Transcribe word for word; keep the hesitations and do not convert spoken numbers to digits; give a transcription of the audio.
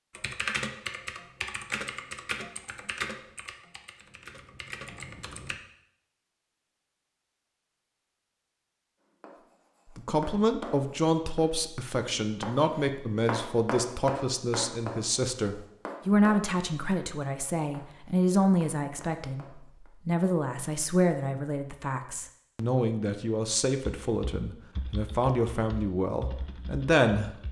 The compliment of John Thorpe's affection did not make amends for this thoughtlessness in his sister. You are not attaching credit to what I say, and it is only as I expected. Nevertheless, I swear that I have related the facts. Knowing that you are safe at Fullerton, and have found your family well, and then